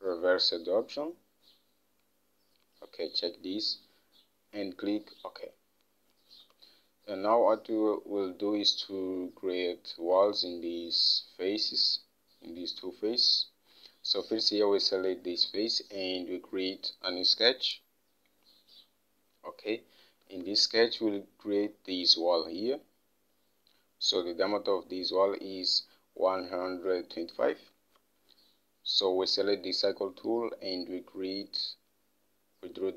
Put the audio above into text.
reversed option. Okay, check this and click OK. And now what we will do is to create walls in these faces, in these two faces. So first here we select this face and we create a new sketch. Okay, in this sketch we'll create this wall here. So the diameter of this wall is 125. So we select the circle tool and we draw